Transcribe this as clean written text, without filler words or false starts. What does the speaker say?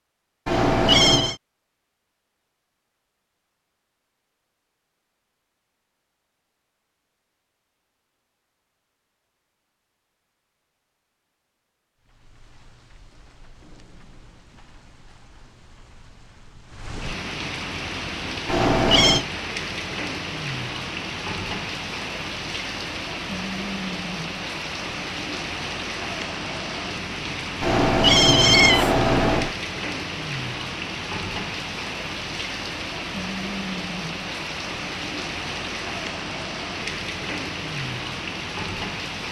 (no speech)